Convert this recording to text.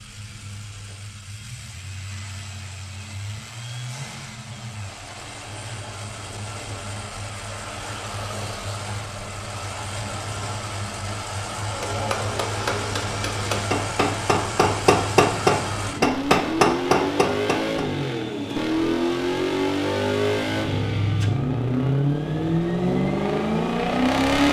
(no speech)